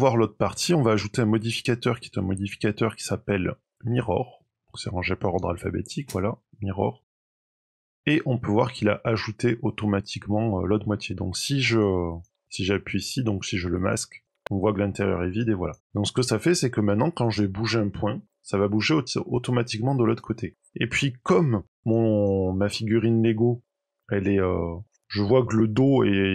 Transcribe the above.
voir l'autre partie, on va ajouter un modificateur qui est un modificateur qui s'appelle mirror. C'est rangé par ordre alphabétique, voilà, mirror. Et on peut voir qu'il a ajouté automatiquement l'autre moitié. Donc si j'appuie ici, donc si je le masque, on voit que l'intérieur est vide et voilà. Donc ce que ça fait, c'est que maintenant, quand je vais bouger un point, ça va bouger automatiquement de l'autre côté. Et puis comme ma figurine Lego, elle est, je vois que le dos est